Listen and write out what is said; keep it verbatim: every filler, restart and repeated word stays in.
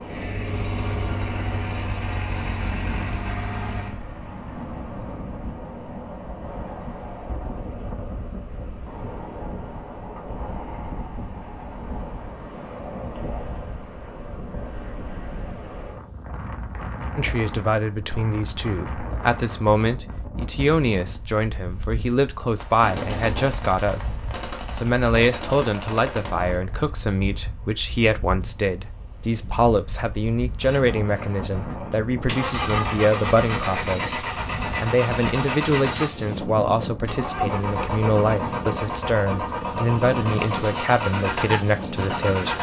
Country is divided between these two. At this moment, Eteoneus joined him, for he lived close by and had just got up. So Menelaus told him to light the fire and cook some meat, which he at once did. These polyps have the unique generating mechanism that reproduces them via the budding process, and they have an individual existence while also participating in the communal life. This is Stern, and invited me into a cabin located next to the sailor's